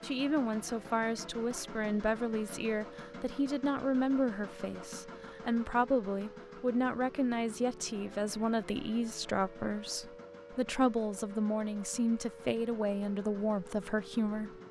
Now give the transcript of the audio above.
She even went so far as to whisper in Beverly's ear that he did not remember her face, and probably would not recognize Yetive as one of the eavesdroppers. The troubles of the morning seemed to fade away under the warmth of her humor.